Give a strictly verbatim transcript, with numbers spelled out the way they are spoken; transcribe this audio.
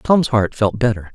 Tom's heart felt better.